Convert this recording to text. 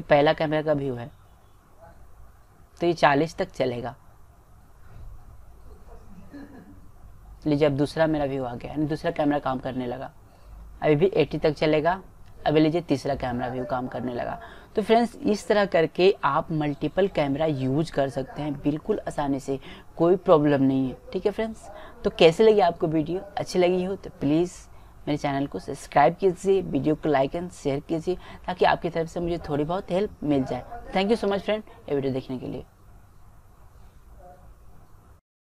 पहला कैमरा का व्यू है, तो ये 40 तक चलेगा। लीजिए अब दूसरा मेरा व्यू आ गया, यानी दूसरा कैमरा काम करने लगा, अभी भी 80 तक चलेगा। अभी लीजिए तीसरा कैमरा व्यू काम करने लगा। तो फ्रेंड्स इस तरह करके आप मल्टीपल कैमरा यूज कर सकते हैं बिल्कुल आसानी से, कोई प्रॉब्लम नहीं है। ठीक है फ्रेंड्स, तो कैसे लगी आपको वीडियो? अच्छी लगी हो तो प्लीज़ मेरे चैनल को सब्सक्राइब कीजिए, वीडियो को लाइक एंड शेयर कीजिए, ताकि आपकी तरफ से मुझे थोड़ी बहुत हेल्प मिल जाए। Thank you so much friend ये वीडियो देखने के लिए।